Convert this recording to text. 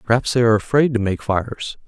Perhaps they are afraid to make fires.